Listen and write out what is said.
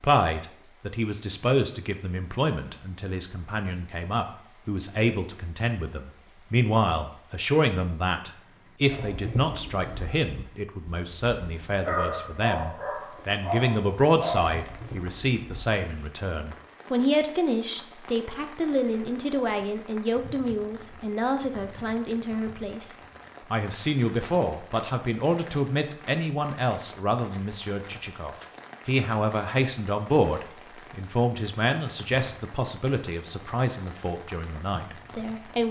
replied that he was disposed to give them employment until his companion came up, who was able to contend with them, meanwhile assuring them that, if they did not strike to him, it would most certainly fare the worse for them. Then, giving them a broadside, he received the same in return. When he had finished, they packed the linen into the wagon and yoked the mules, and Nausicaa climbed into her place. I have seen you before, but have been ordered to admit anyone else rather than Monsieur Chichikov. He, however, hastened on board, informed his men, and suggested the possibility of surprising the fort during the night.